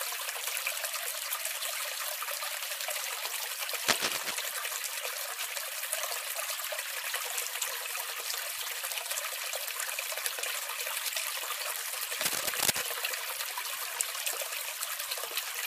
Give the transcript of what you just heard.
(no speech)